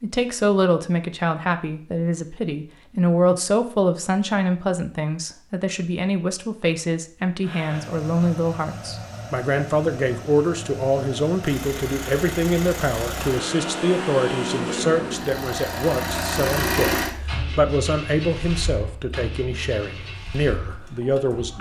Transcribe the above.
It takes so little to make a child happy that it is a pity, in a world so full of sunshine and pleasant things, that there should be any wistful faces, empty hands, or lonely little hearts. My grandfather gave orders to all his own people to do everything in their power to assist the authorities in the search that was at once set on foot, but was unable himself to take any sharing. Nearer, the other was